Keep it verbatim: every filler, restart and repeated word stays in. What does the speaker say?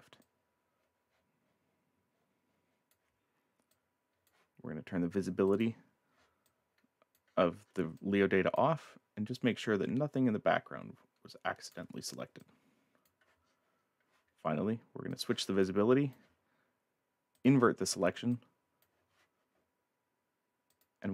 We're going to turn the visibility of the Leo data off and just make sure that nothing in the background was accidentally selected. Finally, we're going to switch the visibility, invert the selection,